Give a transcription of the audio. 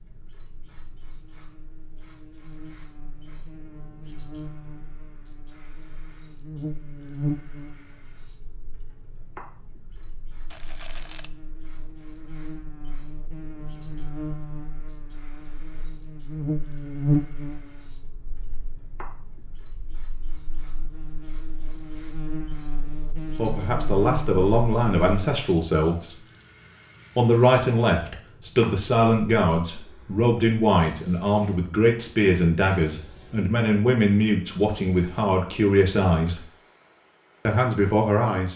Or perhaps the last of a long line of ancestral selves. On the right and left stood the silent guards, robed in white and armed with great spears and daggers, and men and women mutes watching with hard, curious eyes. Their hands before her eyes,